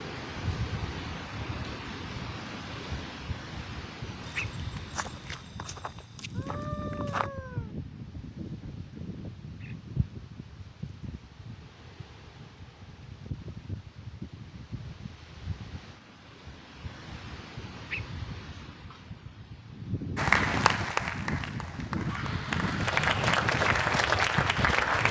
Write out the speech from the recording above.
(no speech)